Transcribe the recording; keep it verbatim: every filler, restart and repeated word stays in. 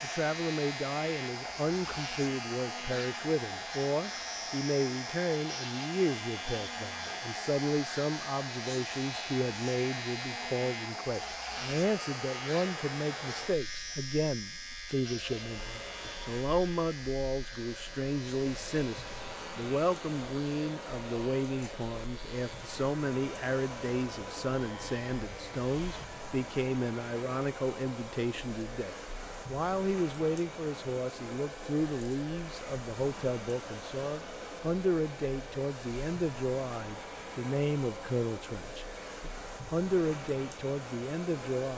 The traveler may die and his uncompleted work perish with him, or he may return and years will pass by, and suddenly some observations he had made will be called in question. I answered that one could make mistakes. Again Feversham went on. The low mud walls grew strangely sinister. The welcome green of the waving palms, after so many arid days of sun and sand and stones, became an ironical invitation to death. While he was waiting for his horse he looked through the leaves of the hotel book and saw under a date towards the end of July the name of Colonel Trench. Under a date towards the end of July